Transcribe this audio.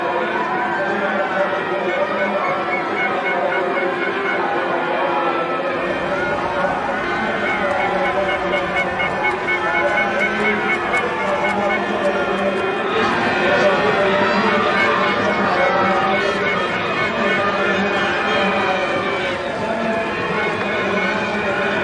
(no speech)